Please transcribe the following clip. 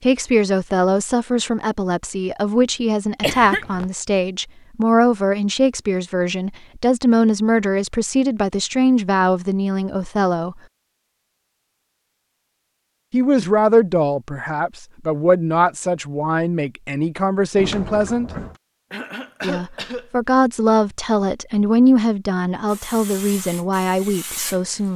Shakespeare's Othello suffers from epilepsy, of which he has an attack on the stage. Moreover, in Shakespeare's version, Desdemona's murder is preceded by the strange vow of the kneeling Othello. He was rather dull, perhaps, but would not such wine make any conversation pleasant? Yeah. For God's love, tell it, and when you have done, I'll tell the reason why I weep so soon.